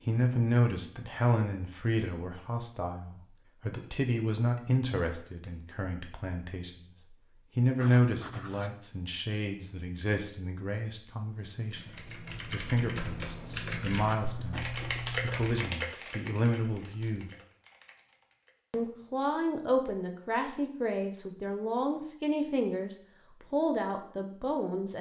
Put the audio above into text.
He never noticed that Helen and Frida were hostile, or that Tibby was not interested in current plantations. He never noticed the lights and shades that exist in the greyest conversation, the fingerposts, the milestones, the collisions, the illimitable view. And clawing open the grassy graves with their long, skinny fingers, pulled out the bones